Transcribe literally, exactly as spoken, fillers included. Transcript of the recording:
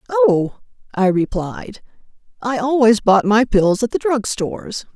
"Oh," I replied. "I always bought my pills at the drugstores."